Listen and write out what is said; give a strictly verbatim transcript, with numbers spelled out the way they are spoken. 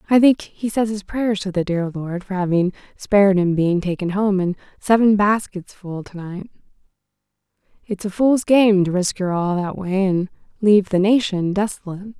I think he says his prayers to the dear Lord for having spared him being taken home in seven baskets full tonight. It's a fool's game to risk your all that way and leave the nation desolate.